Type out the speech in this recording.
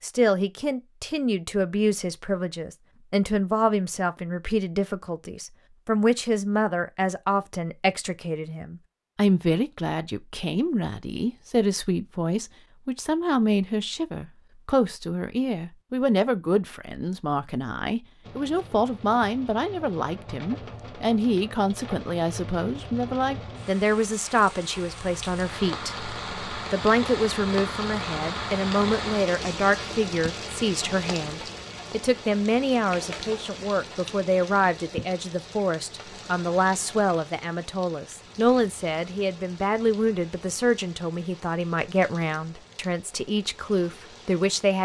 Still, he continued to abuse his privileges and to involve himself in repeated difficulties, from which his mother as often extricated him. "I'm very glad you came, Raddie," said a sweet voice, which somehow made her shiver, close to her ear. "We were never good friends, Mark and I. It was no fault of mine, but I never liked him. And he, consequently, I suppose, never liked—" Then there was a stop, and she was placed on her feet. The blanket was removed from her head, and a moment later a dark figure seized her hand. It took them many hours of patient work before they arrived at the edge of the forest on the last swell of the Amatolas. Nolan said he had been badly wounded, but the surgeon told me he thought he might get round. Entrance to each kloof through which they had